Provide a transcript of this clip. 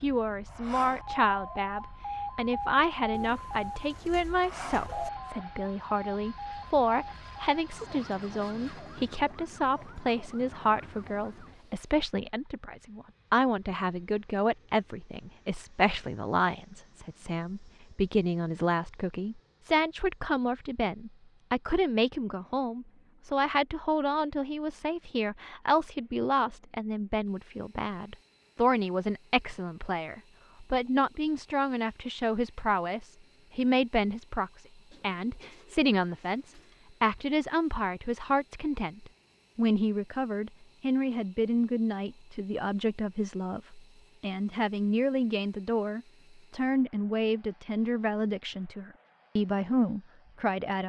You are a smart child, Bab, and if I had enough, I'd take you in myself, said Billy heartily, for, having sisters of his own, he kept a soft place in his heart for girls, especially enterprising ones. I want to have a good go at everything, especially the lions, said Sam, beginning on his last cookie. Sanch would come after Ben. I couldn't make him go home, so I had to hold on till he was safe here, else he'd be lost, and then Ben would feel bad. Thorny was an excellent player, but not being strong enough to show his prowess, he made Ben his proxy, and, sitting on the fence, acted as umpire to his heart's content. When he recovered, Henry had bidden good night to the object of his love, and, having nearly gained the door, turned and waved a tender valediction to her. "By whom?" cried Adam.